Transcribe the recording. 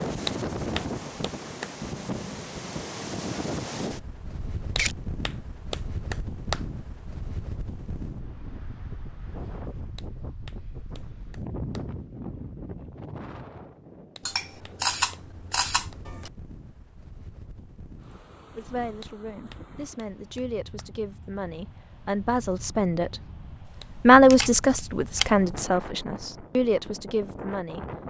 With very little room. This meant that Juliet was to give the money, and Basil to spend it. Mallow was disgusted with this candid selfishness. Juliet was to give the money,